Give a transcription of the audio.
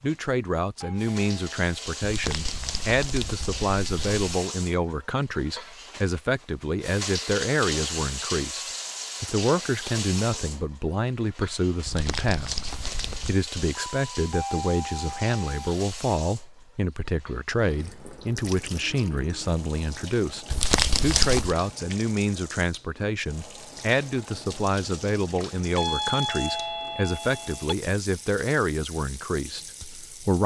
New trade routes and new means of transportation add to the supplies available in the older countries as effectively as if their areas were increased. If the workers can do nothing but blindly pursue the same tasks, it is to be expected that the wages of hand labor will fall, in a particular trade, into which machinery is suddenly introduced. New trade routes and new means of transportation add to the supplies available in the older countries as effectively as if their areas were increased.